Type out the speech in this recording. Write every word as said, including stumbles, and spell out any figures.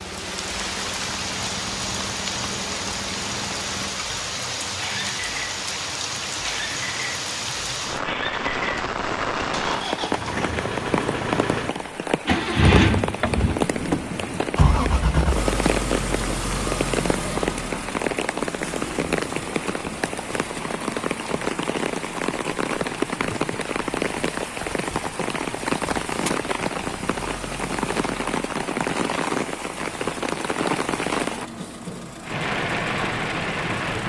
(no speech)